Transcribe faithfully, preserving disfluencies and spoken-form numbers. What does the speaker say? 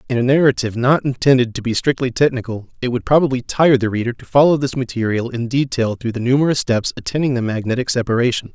In a narrative not intended to be strictly technical, it would probably tire the reader to follow this material in detail through the numerous steps attending the magnetic separation.